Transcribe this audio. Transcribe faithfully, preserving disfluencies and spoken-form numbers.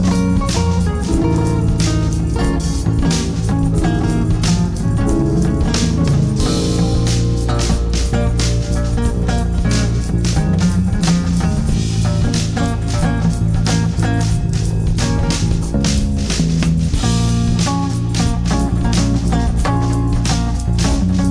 (no speech)